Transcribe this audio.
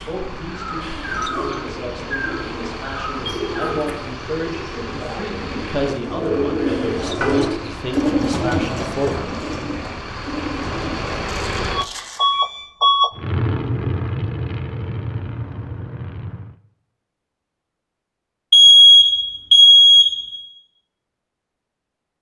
Both these two this passion, I want to encourage because the other one is supposed to be thinking this passion forward.